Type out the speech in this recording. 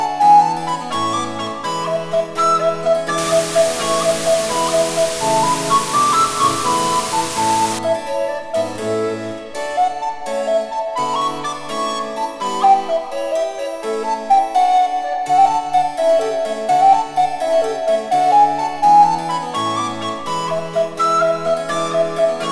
(no speech)